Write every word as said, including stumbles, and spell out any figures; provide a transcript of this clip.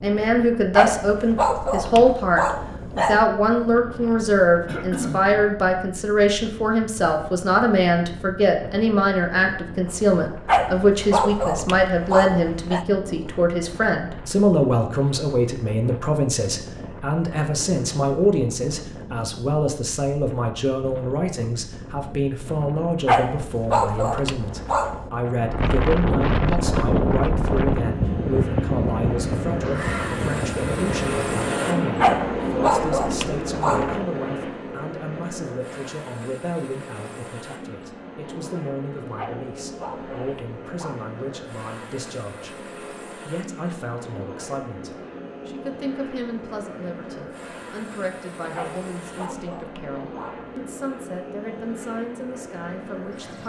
A man who could thus open his whole heart without one lurking reserve, inspired by consideration for himself, was not a man to forget any minor act of concealment of which his weakness might have led him to be guilty toward his friend. Similar welcomes awaited me in the provinces, and ever since my audiences, as well as the sale of my journal and writings, have been far larger than before my imprisonment. I read Gibbon and Mosheim right through again, with Carlyle's Frederick, the French Revolution, and Cromwell, Forster's Statesman of the Commonwealth, and a massive literature on rebellion and the Protectorate. It was the morning of my release, or in prison language, my discharge. Yet I felt no excitement. She could think of him in pleasant liberty, uncorrected by her woman's instinct of peril. At sunset there had been signs in the sky from which the